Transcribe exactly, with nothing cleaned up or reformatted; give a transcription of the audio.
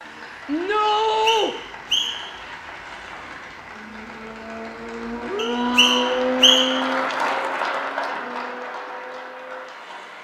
No!